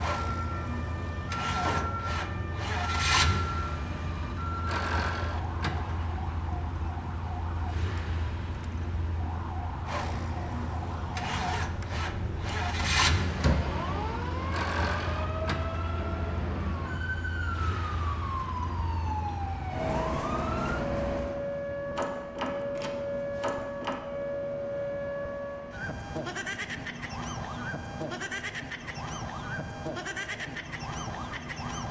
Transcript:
(no speech)